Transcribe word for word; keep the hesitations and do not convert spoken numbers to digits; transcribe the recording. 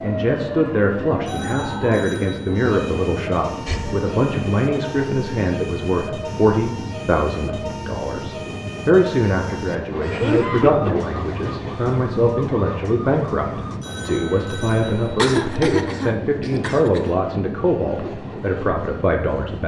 and Jeff stood there flushed and half staggered against the mirror of the little shop, with a bunch of mining scrip in his hand that was worth forty thousand dollars. Very soon after graduation, I had forgotten my languages and found myself intellectually bankrupt. Two was to buy up enough early potatoes to send fifteen carload lots into Cobalt at a profit of five dollars a bag.